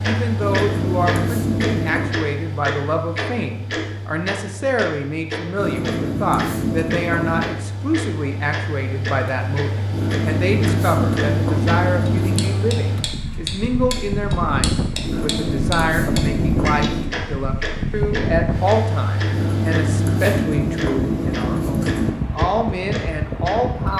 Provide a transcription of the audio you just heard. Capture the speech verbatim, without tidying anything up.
Even those who are principally actuated by the love of fame are necessarily made familiar with the thought that they are not exclusively actuated by that motive, and they discover that the desire of getting a living is mingled in their mind with the desire of making life true at all times, and especially true in our home. All men and all power